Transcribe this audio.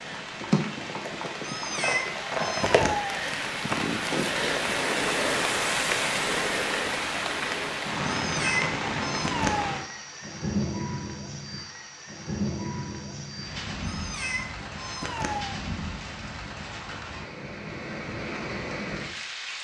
(no speech)